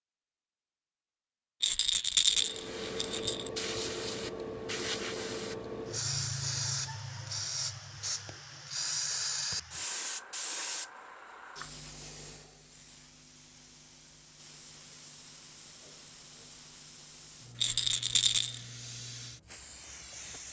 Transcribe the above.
(no speech)